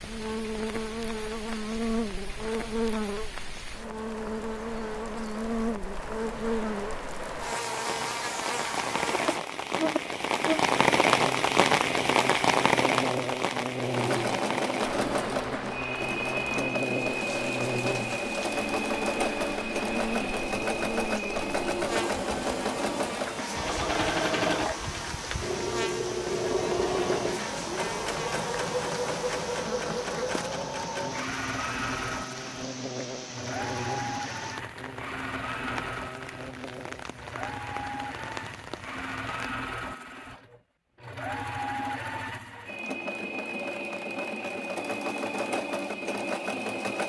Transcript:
(no speech)